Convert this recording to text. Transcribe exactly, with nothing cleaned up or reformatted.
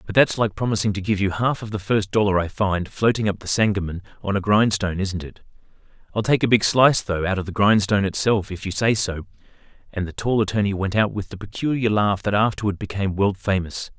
But that's like promising to give you half of the first dollar I find floating up the Sangamon on a grindstone, isn't it? I'll take a big slice, though, out of the grindstone itself, if you say so. And the tall attorney went out with the peculiar laugh that afterward became world famous.